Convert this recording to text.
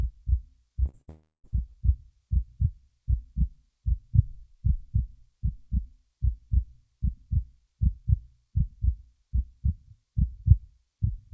(no speech)